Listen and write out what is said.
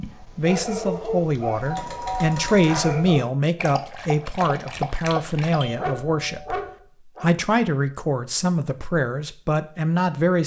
vases of holy water, and trays of meal make up a part of the paraphernalia of worship. I try to record some of the prayers, but am not very